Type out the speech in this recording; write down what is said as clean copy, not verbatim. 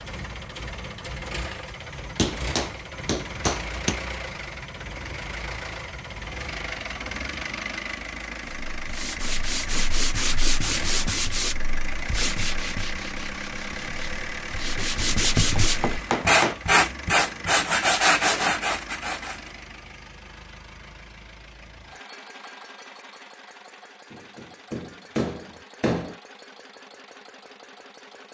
(no speech)